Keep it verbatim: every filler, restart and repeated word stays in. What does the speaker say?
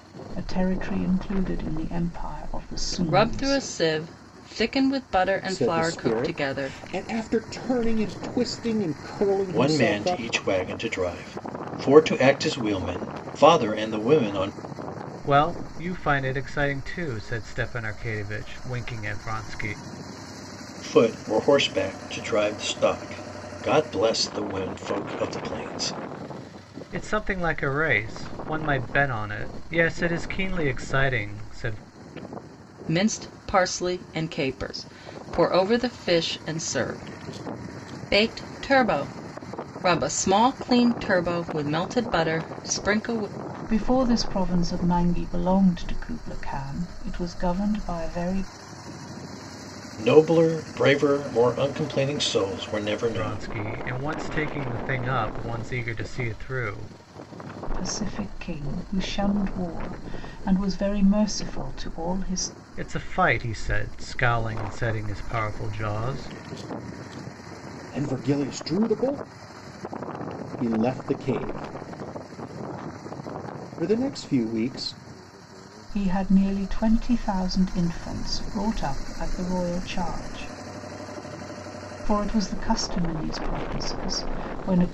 a territory included in the empire of the Soons. Rub through a sieve, thicken with butter and flour cooked together. And after turning and twisting and curling One man to up, each wagon to drive, four to act as wheelmen, father and the women on... Well, you find it exciting too, said Stepan Arkadyevitch, winking at Vronsky. Foot or horseback to drive the stock. God bless the women folk of the plains. It's something like a race. One might bet on it. Yes, it is keenly exciting, said... Minced parsley and capers. Pour over the fish and serve. Baked turbot. Rub a small clean turbot with melted butter, sprinkle with... Before this province of Mangi belonged to Kubla Khan, it was governed by a very... Nobler, braver, more uncomplaining souls were never known. Vronsky, and once taking the thing up, one's eager to see it through. Pacific king who shunned war and was very merciful to all his... It's a fight, he said, scowling and setting his powerful jaws. And Virgilius drew the bolt. He left the cave. For the next few weeks, he had nearly twenty thousand infants brought up at the royal charge. For it was the custom in these provinces, when a